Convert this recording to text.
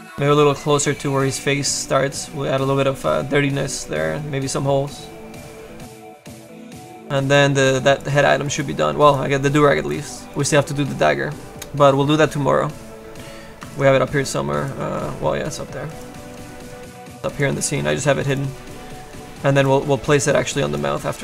Maybe a little closer to where his face starts. We'll add a little bit of dirtiness there, maybe some holes. And then that head item should be done. Well, I get the durag at least. We still have to do the dagger, but we'll do that tomorrow. We have it up here somewhere. Well, yeah, it's up there. It's up here in the scene. I just have it hidden. And then we'll place it actually on the mouth after